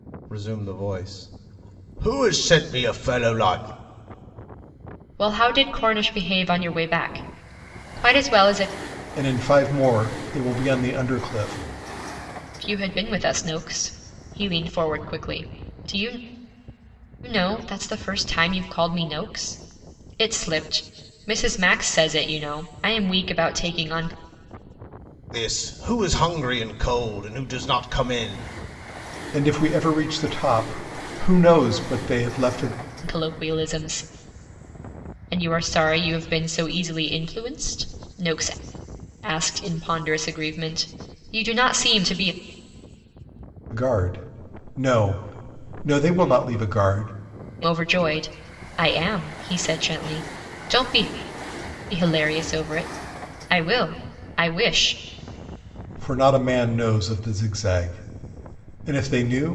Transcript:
resumed the voice. "Who has sent me a fellow like you?" "Well, how did Cornish behave on your way back?" "Quite as well as if—" "And in 5 more, they will be on the undercliff." "If you had been with us, Noakes." He leaned forward quickly. "Do you know that's the first time you've called me Noakes? It slipped. Mrs. Max says it, you know. I am weak about taking on this. Who is hungry and cold, and who does not come in? And if we ever reach the top, who knows but they have left it." "Colloquialisms. And you are sorry you have been so easily influenced?" Noakes asked in ponderous aggrievement. "You do not seem to be a guard. No, they will not leave a guard." Overjoyed. "I am," he said gently. "Don't be hilarious over it." "I will. I wish." For not a man knows of the zigzag. And if they knew,